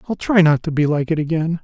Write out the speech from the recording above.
I'll try not to be like it again.